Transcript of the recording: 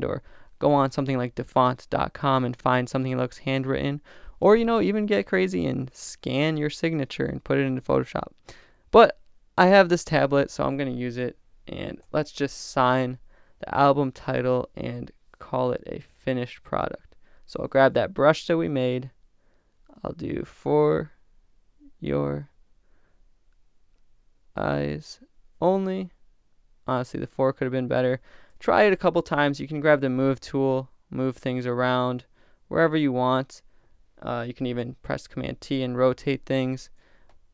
or go on something like dafont.com and find something that looks handwritten, or, you know, even get crazy and scan your signature and put it into Photoshop. But I have this tablet, so I'm going to use it, and let's just sign the album title and call it a finished product. So I'll grab that brush that we made. I'll do For Your Eyes Only. Honestly, the 4 could have been better. Try it a couple times. You can grab the move tool, move things around wherever you want. You can even press Command T and rotate things.